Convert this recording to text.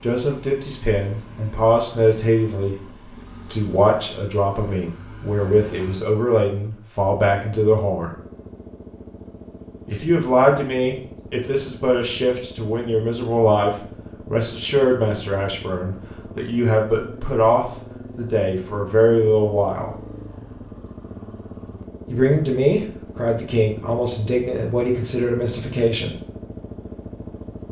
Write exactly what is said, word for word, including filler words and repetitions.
Joseph dipped his pen, and paused meditatively to watch a drop of ink, wherewith it was overladen, fall back into the horn. "If you have lied to me, if this is but a shift to win your miserable life, rest assured, Master Ashburn, that you have but put off the day for a very little while." "You bring them to me?" cried the king, almost indignant at what he considered a mystification.